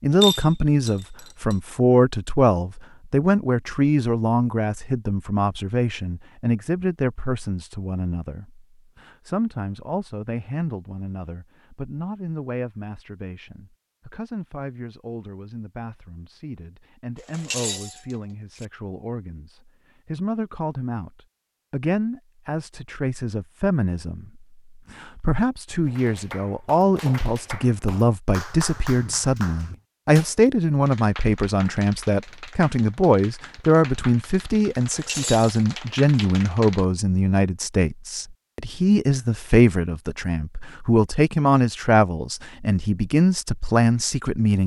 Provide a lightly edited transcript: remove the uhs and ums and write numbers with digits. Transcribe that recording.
In little companies of from 4 to 12, they went where trees or long grass hid them from observation, and exhibited their persons to one another. Sometimes also they handled one another, but not in the way of masturbation. A cousin 5 years older was in the bathroom, seated, and M.O. was feeling his sexual organs. His mother called him out. Again, as to traces of feminism. Perhaps 2 years ago, all impulse to give the love bite disappeared suddenly. I have stated in one of my papers on tramps that, counting the boys, there are between 50 and 60,000 genuine hobos in the United States. He is the favorite of the tramp, who will take him on his travels, and he begins to plan secret meetings